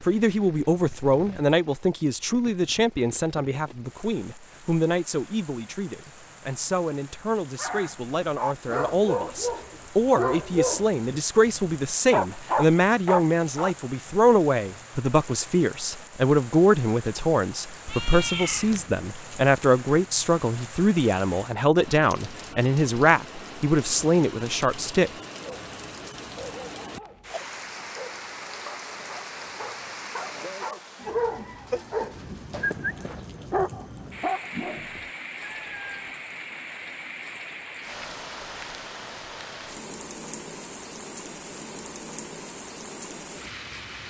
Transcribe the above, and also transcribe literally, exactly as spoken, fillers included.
For either he will be overthrown, and the knight will think he is truly the champion sent on behalf of the queen, whom the knight so evilly treated, and so an eternal disgrace will light on Arthur and all of us. Or, if he is slain, the disgrace will be the same, and the mad young man's life will be thrown away. But the buck was fierce, and would have gored him with its horns, but Perceval seized them, and after a great struggle he threw the animal and held it down, and in his wrath he would have slain it with a sharp stick.